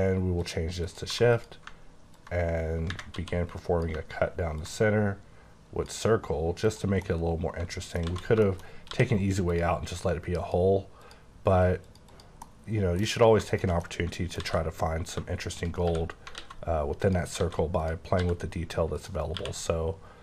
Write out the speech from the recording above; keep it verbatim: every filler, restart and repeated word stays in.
And we will change this to shift and begin performing a cut down the center with circle just to make it a little more interesting. We could have taken an easy way out and just let it be a hole, but you know, you should always take an opportunity to try to find some interesting gold uh, within that circle by playing with the detail that's available. So